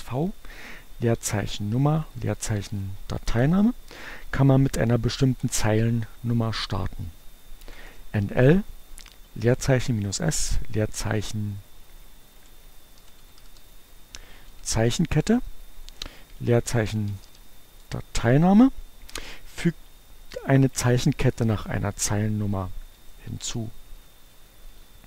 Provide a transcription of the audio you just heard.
v, Leerzeichen Nummer, Leerzeichen Dateiname, kann man mit einer bestimmten Zeilennummer starten. NL, Leerzeichen -s, Leerzeichen Zeichenkette, Leerzeichen Dateiname, fügt eine Zeichenkette nach einer Zeilennummer hinzu.